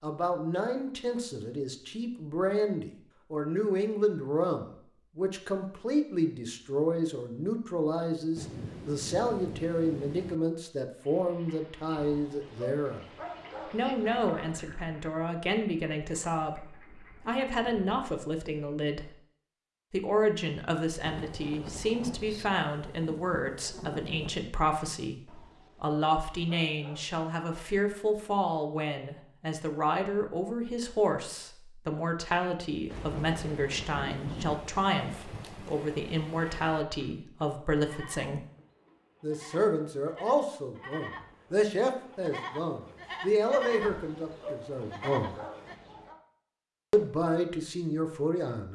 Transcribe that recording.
About 9/10 of it is cheap brandy or New England rum, which completely destroys or neutralizes the salutary medicaments that form the tithe thereof. No, no, answered Pandora, again beginning to sob. I have had enough of lifting the lid. The origin of this enmity seems to be found in the words of an ancient prophecy. A lofty name shall have a fearful fall when, as the rider over his horse, the mortality of Metzengerstein shall triumph over the immortality of Berlifitzing. The servants are also gone. The chef has gone. The elevator conductors are gone. Goodbye to Signor Floriano.